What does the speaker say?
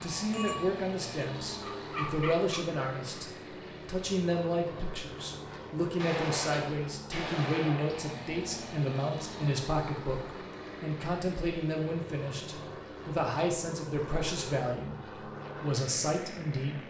To see him at work on the steps, with the relish of an artist, touching them like pictures, looking at them sideways, taking weighty notes of dates and amounts in his pocketbook, and contemplating them when finished, with a high sense of their precious value, was a sight indeed.